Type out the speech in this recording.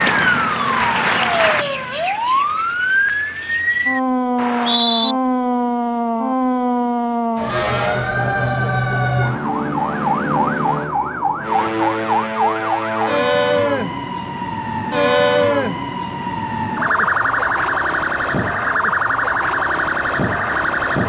(no speech)